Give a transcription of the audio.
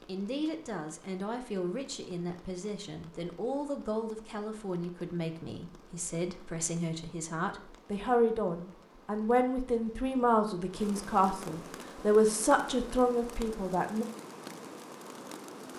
Indeed it does, and I feel richer in that possession than all the gold of California could make me, he said, pressing her to his heart. They hurried on, and when within 3 miles of the king's castle, there was such a throng of people that